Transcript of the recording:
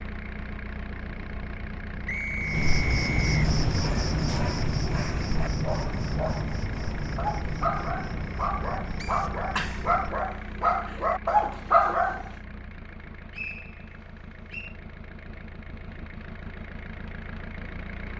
(no speech)